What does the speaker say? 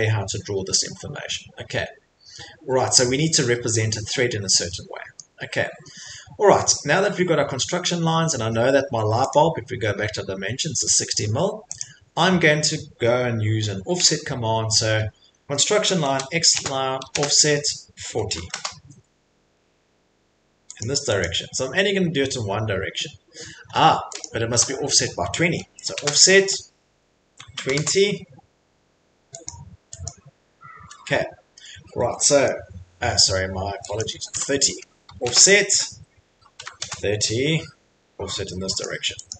how to draw this information. Okay, right, so we need to represent a thread in a certain way. Okay, all right, now that we've got our construction lines and I know that my light bulb, if we go back to dimensions, is 60 mil, I'm going to go and use an offset command. So construction line X line offset 40 in this direction. So I'm only going to do it in one direction. But it must be offset by 20. So offset 20. Okay, right, so, sorry, my apologies, 30. Offset 30, offset in this direction.